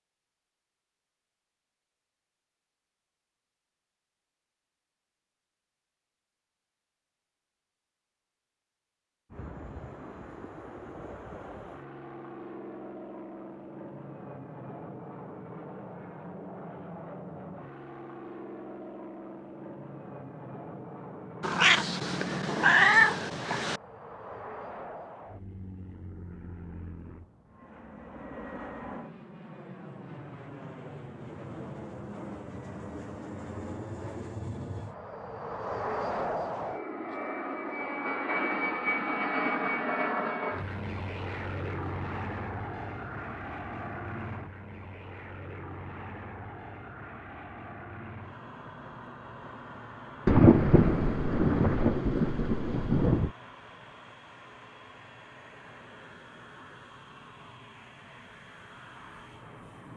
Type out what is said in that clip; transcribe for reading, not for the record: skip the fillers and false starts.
(no speech)